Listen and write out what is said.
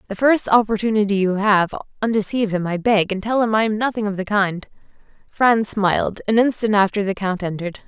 The first opportunity you have, undeceive him, I beg, and tell him I am nothing of the kind." Franz smiled. An instant after the Count entered.